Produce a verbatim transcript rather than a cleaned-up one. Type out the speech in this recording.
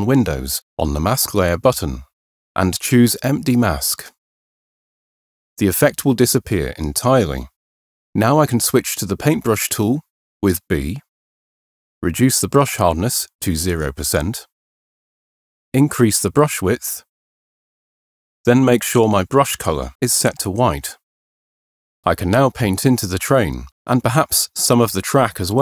Windows on the Mask Layer button and choose Empty Mask. The effect will disappear entirely. Now I can switch to the Paintbrush tool with B, reduce the brush hardness to zero percent, increase the brush width, then make sure my brush color is set to white. I can now paint into the train and perhaps some of the track as well.